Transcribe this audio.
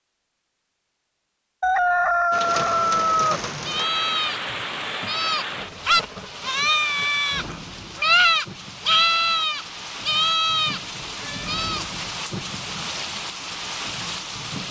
(no speech)